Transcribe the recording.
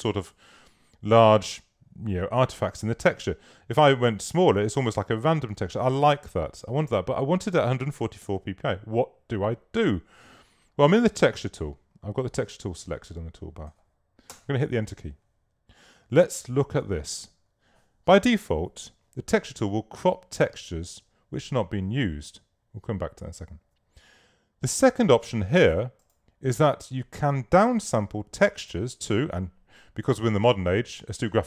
sort of large, artifacts in the texture. If I went smaller, it's almost like a random texture. I like that. I want that, but I wanted it at 144 ppi. What do I do? Well, I'm in the texture tool. I've got the texture tool selected on the toolbar. I'm going to hit the enter key. Let's look at this. By default, the texture tool will crop textures which are not being used. We'll come back to that in a second. The second option here is that you can downsample textures to, and because we're in the modern age, Astute Graphics